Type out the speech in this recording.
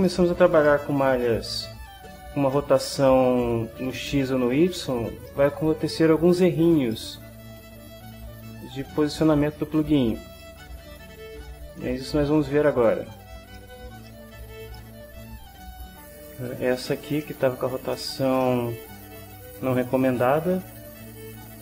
Começamos a trabalhar com malhas com uma rotação no X ou no Y, vai acontecer alguns errinhos de posicionamento do plugin. É isso que nós vamos ver agora. Essa aqui que estava com a rotação não recomendada,